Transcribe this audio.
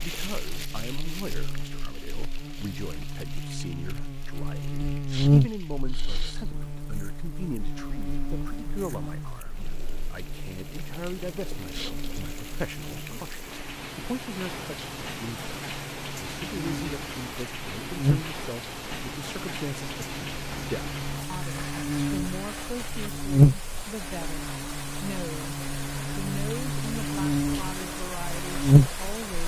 Because I am a lawyer, Mr. Armadale, rejoined Pedgift Sr. dryly. Even in moments of sentiment under a convenient tree, the pretty girl on my arm, I can't entirely divest myself of my professional caution. The point of your question is the simple reason that conflict only concerns itself with the circumstances of death. The more profusely, the better. Nose. The nose in the black spotted variety should always